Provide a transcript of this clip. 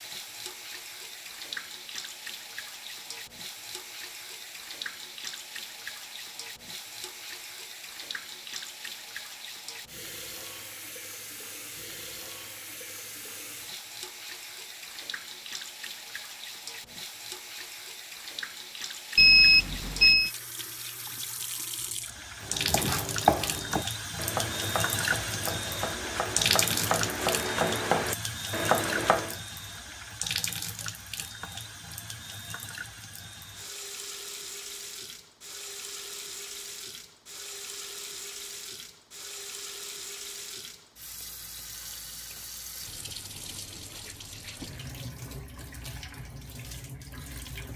(no speech)